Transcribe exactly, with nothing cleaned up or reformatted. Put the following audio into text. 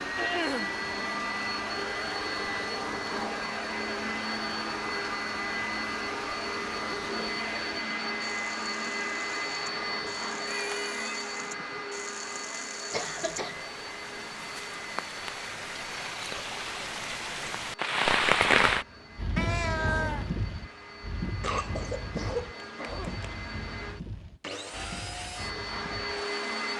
(no speech)